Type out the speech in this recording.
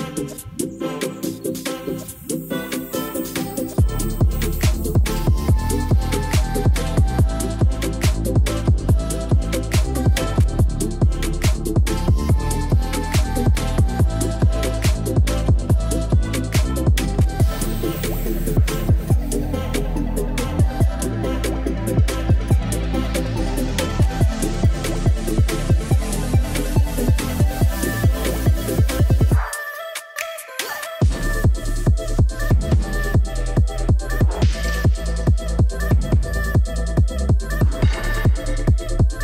(no speech)